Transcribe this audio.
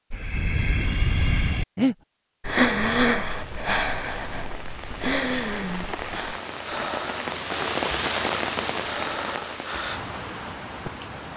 (no speech)